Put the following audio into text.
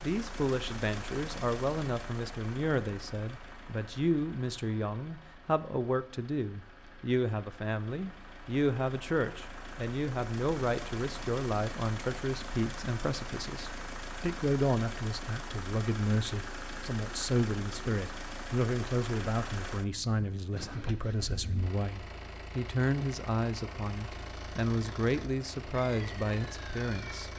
"These foolish adventures are well enough for Mr. Muir," they said, "but you, Mr. Young, have a work to do. You have a family, you have a church, and you have no right to risk your life on treacherous peaks and precipices." Dick rode on after this act of rugged mercy, somewhat sobered in spirit, and looking closely about him for any sign of his less happy predecessor in the way. He turned his eyes upon it, and was greatly surprised by its appearance.